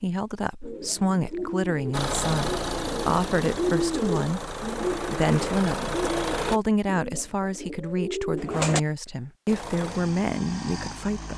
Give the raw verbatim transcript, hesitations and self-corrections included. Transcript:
He held it up, swung it, glittering in the sun, offered it first to one, then to another, holding it out as far as he could reach toward the girl nearest him. If there were men, we could fight them.